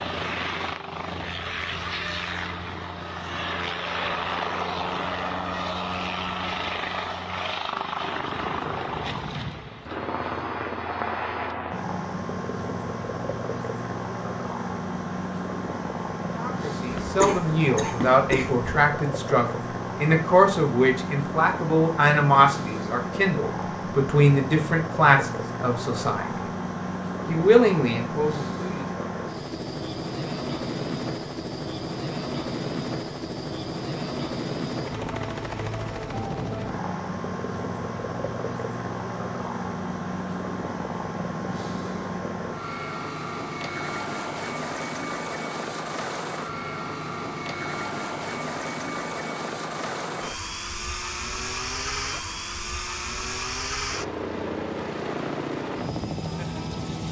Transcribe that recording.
Seldom yield without a protracted struggle, in the course of which implacable animosities are kindled between the different classes of society. He willingly imposes duties